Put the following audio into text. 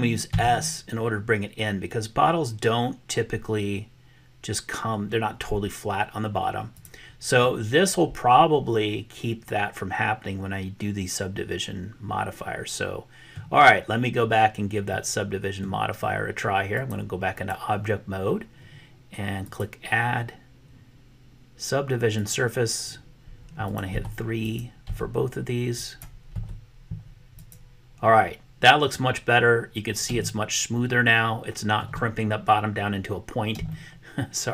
We use S in order to bring it in because bottles don't typically just come, they're not totally flat on the bottom. So this will probably keep that from happening when I do these subdivision modifiers. So, all right, let me go back and give that subdivision modifier a try here. I'm going to go back into object mode and click add subdivision surface. I want to hit 3 for both of these. All right, that looks much better. You can see it's much smoother now. It's not crimping that bottom down into a point. Sorry.